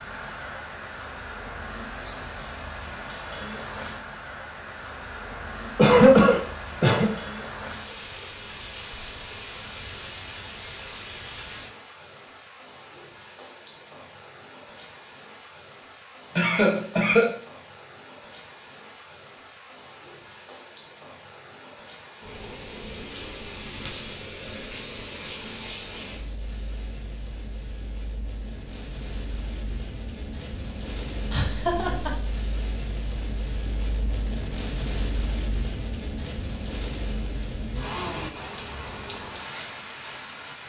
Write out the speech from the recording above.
(no speech)